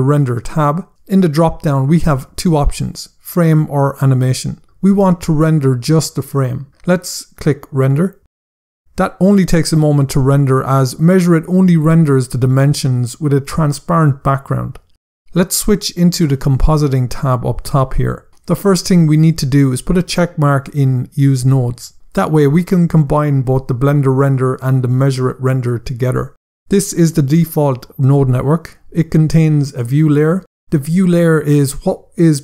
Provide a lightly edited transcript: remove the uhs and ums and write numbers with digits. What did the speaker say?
Render tab. In the drop-down, we have two options, frame or animation. We want to render just the frame. Let's click render. That only takes a moment to render as Measure It only renders the dimensions with a transparent background. Let's switch into the compositing tab up top here. The first thing we need to do is put a check mark in Use Nodes. That way we can combine both the Blender render and the Measure It render together. This is the default node network. It contains a view layer. The view layer is what is